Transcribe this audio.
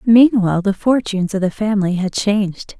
Meanwhile, the fortunes of the family had changed.